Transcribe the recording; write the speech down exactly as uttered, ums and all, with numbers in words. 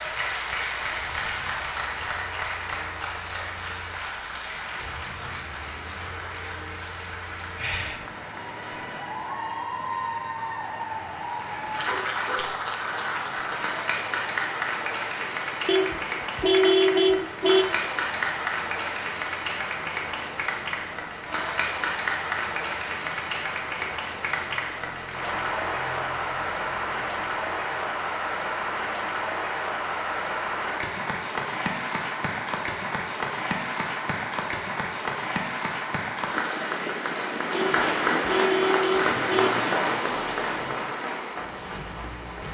(no speech)